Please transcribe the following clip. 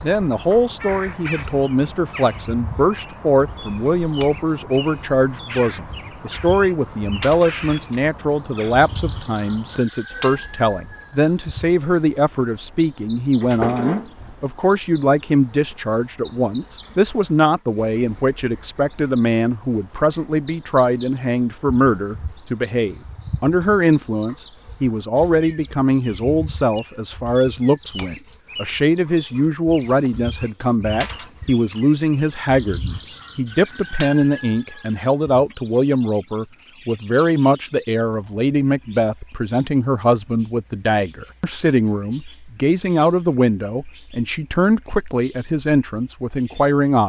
Then the whole story he had told Mr. Flexen burst forth from William Roper's overcharged bosom, the story with the embellishments natural to the lapse of time since its first telling. Then, to save her the effort of speaking, he went on, "Of course you'd like him discharged at once." This was not the way in which it expected a man who would presently be tried and hanged for murder to behave. Under her influence, he was already becoming his old self as far as looks went. A shade of his usual ruddiness had come back. He was losing his haggardness. He dipped a pen in the ink and held it out to William Roper with very much the air of Lady Macbeth presenting her husband with the dagger. Her sitting room, gazing out of the window, and she turned quickly at his entrance with inquiring eyes.